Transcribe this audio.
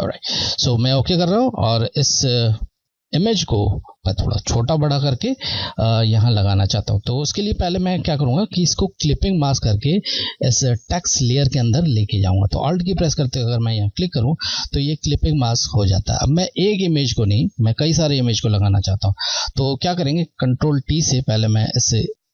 Alright, सो मैं okay कर रहा हूँ और इस इमेज को मैं थोड़ा छोटा बड़ा करके यहाँ लगाना चाहता हूँ। तो उसके लिए पहले मैं क्या करूँगा कि इसको क्लिपिंग मास्क करके इस टेक्स्ट लेयर के अंदर लेके जाऊँगा। तो ऑल्ट की प्रेस करते अगर मैं यहाँ क्लिक करूँ तो ये क्लिपिंग मास्क हो जाता है। अब मैं एक इमेज को नहीं, मैं कई सारे इमेज को लगाना चाहता हूँ। तो क्या करेंगे, कंट्रोल T से पहले मैं इसे